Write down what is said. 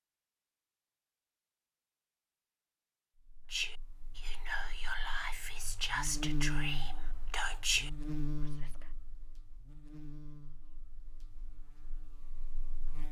You know your life is just a dream, don't you?